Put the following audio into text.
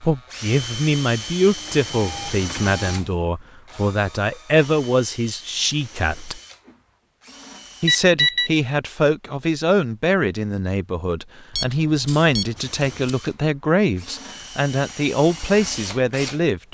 "Forgive me, my beautiful," pleads Madame Dor, "for that I ever was his she cat." He said he had folk of his own buried in the neighbourhood, and he was minded to take a look at their graves, and at the old places where they'd lived.